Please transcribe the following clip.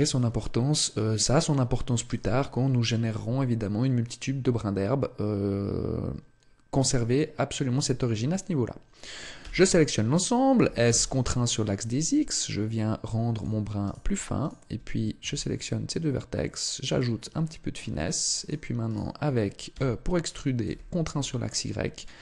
son importance, ça a son importance plus tard quand nous générerons évidemment une multitude de brins d'herbe. Conserver absolument cette origine à ce niveau-là. Je sélectionne l'ensemble, S contraint sur l'axe des X, je viens rendre mon brin plus fin, et puis je sélectionne ces deux vertex, j'ajoute un petit peu de finesse, et puis maintenant avec E pour extruder, contraint sur l'axe Y,